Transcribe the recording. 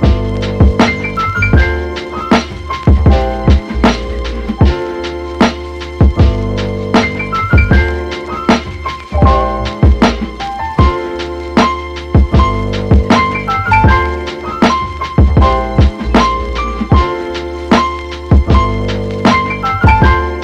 (no speech)